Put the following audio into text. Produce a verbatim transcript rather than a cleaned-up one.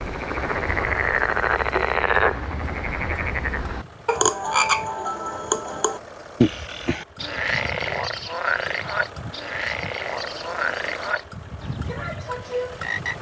(no speech)